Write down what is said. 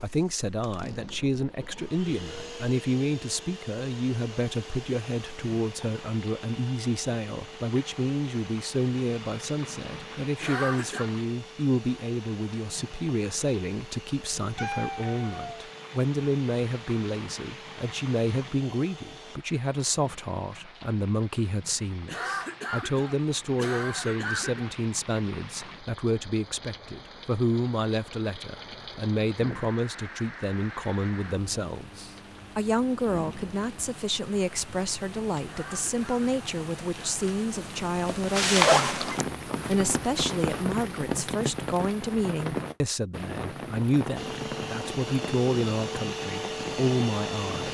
"I think," said I, "that she is an extra Indian, and if you mean to speak her, you had better put your head towards her under an easy sail, by which means you'll be so near by sunset that if she runs from you, you will be able with your superior sailing to keep sight of her all night." Gwendolen may have been lazy, and she may have been greedy, but she had a soft heart, and the monkey had seen this. I told them the story also of the 17 Spaniards that were to be expected, for whom I left a letter, and made them promise to treat them in common with themselves. A young girl could not sufficiently express her delight at the simple nature with which scenes of childhood are given, and especially at Margaret's first going to meeting. "Yes," said the man, "I knew that. That's what we call in our country, all my eyes."